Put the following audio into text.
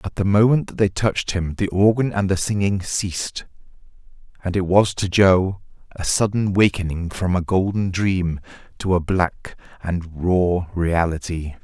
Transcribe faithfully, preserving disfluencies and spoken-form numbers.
At the moment that they touched him, the organ and the singing ceased, and it was to Joe a sudden wakening from a golden dream to a black and raw reality.